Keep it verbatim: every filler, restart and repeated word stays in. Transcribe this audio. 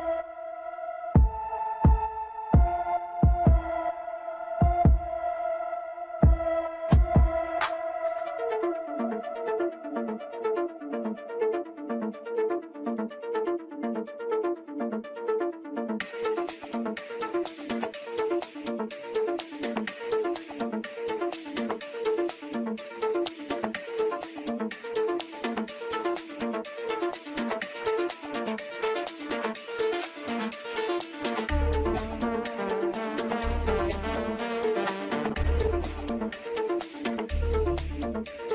(no speech)